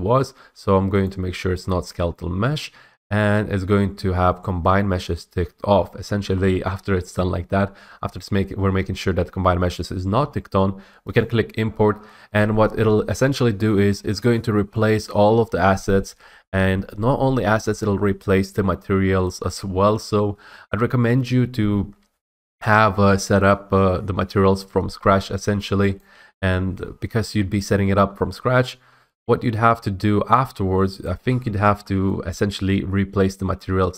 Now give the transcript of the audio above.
was. So I'm going to make sure it's not skeletal mesh, and it's going to have combined meshes ticked off. Essentially, after it's done like that, after it's we're making sure that combined meshes is not ticked on, we can click import, and what it'll essentially do is it's going to replace all of the assets, and not only assets, it'll replace the materials as well. So I'd recommend you to have set up the materials from scratch essentially, and because you'd be setting it up from scratch, what you'd have to do afterwards, I think you'd have to essentially replace the materials